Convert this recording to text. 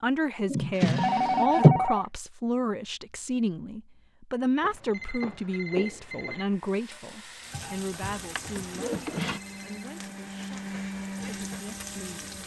Under his care, all the crops flourished exceedingly, but the master proved to be wasteful and ungrateful, and Rubazel soon left him and went to the shop to the next morning.